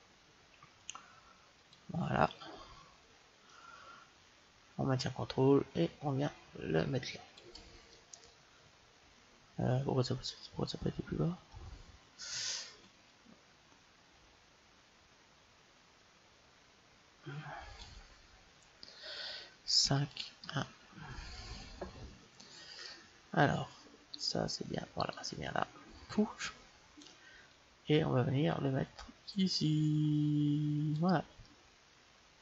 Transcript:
Voilà. On maintient contrôle et on vient le mettre là. Pourquoi ça peut être plus bas? Alors, ça c'est bien, voilà, c'est bien là. Touche. Et on va venir le mettre ici. Voilà.